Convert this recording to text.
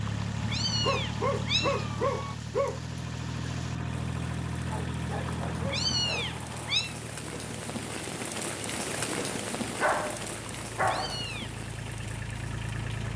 (no speech)